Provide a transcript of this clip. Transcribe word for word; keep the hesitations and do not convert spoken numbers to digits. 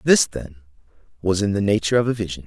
This, then, was in the nature of a vision.